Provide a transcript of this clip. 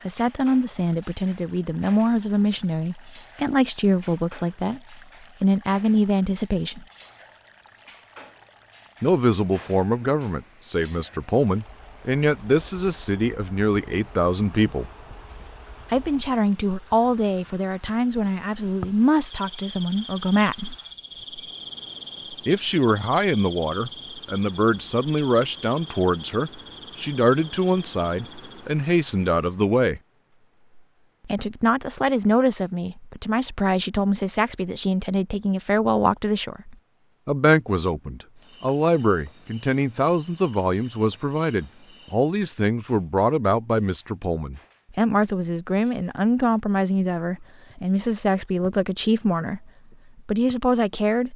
I sat down on the sand and pretended to read the Memoirs of a Missionary. Aunt likes cheerful books like that, in an agony of anticipation. No visible form of government, save Mr. Pullman, and yet this is a city of nearly 8,000 people. I've been chattering to her all day, for there are times when I absolutely must talk to someone or go mad. If she were high in the water, and the bird suddenly rushed down towards her, she darted to one side and hastened out of the way. And took not the slightest notice of me, but to my surprise she told Mrs. Saxby that she intended taking a farewell walk to the shore. A bank was opened. A library containing thousands of volumes was provided. All these things were brought about by Mr. Pullman. Aunt Martha was as grim and uncompromising as ever, and Mrs. Saxby looked like a chief mourner. But do you suppose I cared?